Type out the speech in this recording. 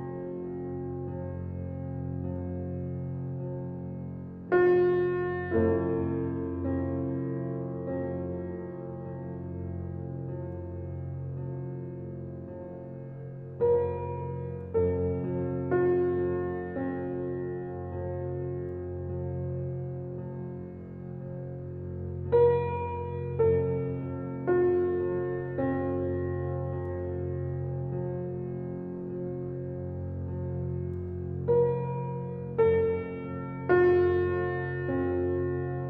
(no speech)